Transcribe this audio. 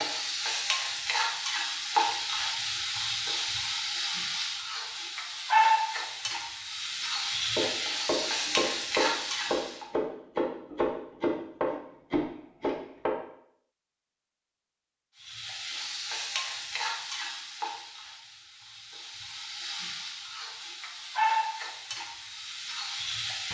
(no speech)